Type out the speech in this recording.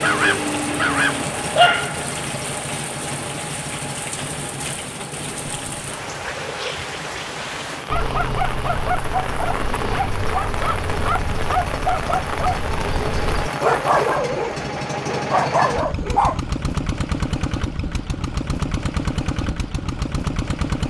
(no speech)